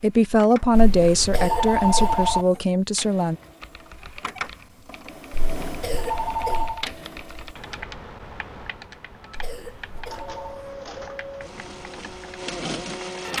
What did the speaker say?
It befell upon a day Sir Ector and Sir Percival came to Sir Launcelot.